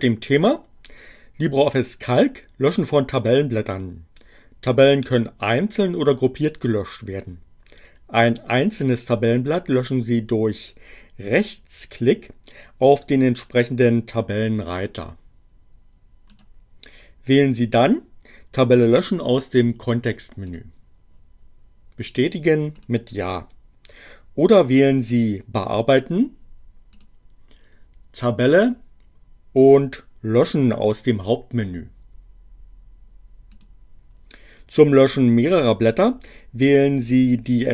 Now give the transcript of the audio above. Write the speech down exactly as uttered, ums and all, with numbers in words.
dem Thema LibreOffice Calc Löschen von Tabellenblättern. Tabellen können einzeln oder gruppiert gelöscht werden. Ein einzelnes Tabellenblatt löschen Sie durch Rechtsklick auf den entsprechenden Tabellenreiter. Wählen Sie dann Tabelle löschen aus dem Kontextmenü. Bestätigen mit Ja. Oder wählen Sie Bearbeiten, Tabelle und Löschen aus dem Hauptmenü. Zum Löschen mehrerer Blätter wählen Sie die